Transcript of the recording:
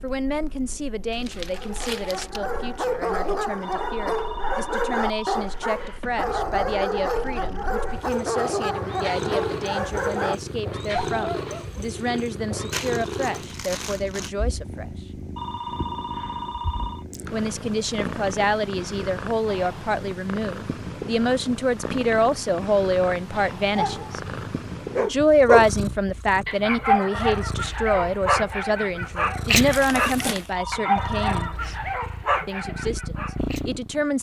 For when men conceive a danger, they conceive it as still future and are determined to fear it. This determination is checked afresh by the idea of freedom, which became associated with the idea of the danger when they escaped therefrom. This renders them secure afresh, therefore they rejoice afresh. When this condition of causality is either wholly or partly removed, the emotion towards Peter also wholly or in part vanishes. Joy arising from the fact that anything we hate is destroyed or suffers other injury is never unaccompanied by a certain pain in us, thing's existence. It determines